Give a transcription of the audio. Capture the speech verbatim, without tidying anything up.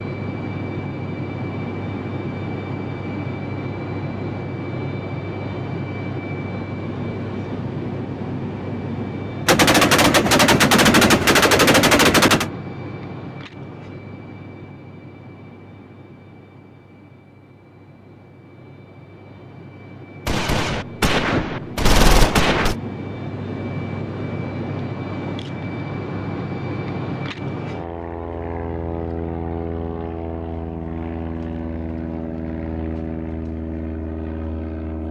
(no speech)